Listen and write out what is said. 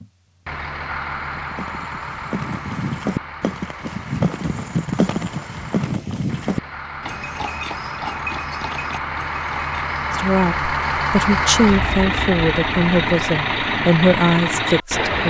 Her up, but her chin fell forward upon her bosom, and her eyes fixed